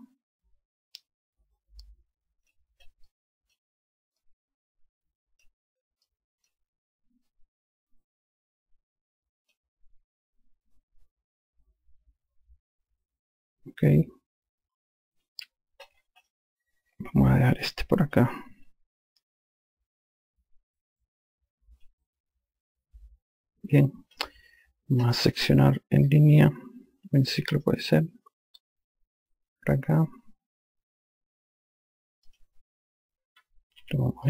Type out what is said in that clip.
Ok, vamos a dejar este por acá. Bien, vamos a seccionar en línea, en ciclo puede ser, por acá. Lo vamos